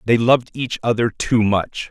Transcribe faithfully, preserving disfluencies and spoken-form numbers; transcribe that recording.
They loved each other too much.